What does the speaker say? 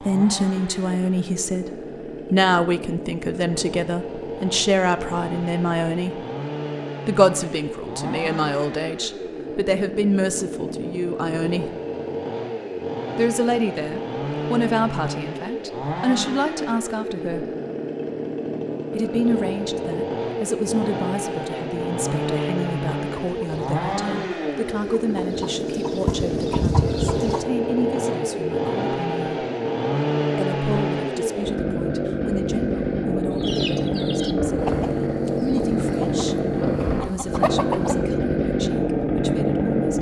Then turning to Ione he said, "Now we can think of them together and share our pride in them, Ione. The gods have been cruel to me in my old age, but they have been merciful to you, Ione." "There is a lady there, one of our party in fact, and I should like to ask after her." It had been arranged that, as it was not advisable to have the inspector hanging about the courtyard of the hotel, the clerk or the manager should keep watch over the countess and detain any visitors who might call upon her. Galopol would have disputed the point when the general, who had already recognised him, said, "Anything fresh?" There was a flash of crimson colour in her cheek, which made it almost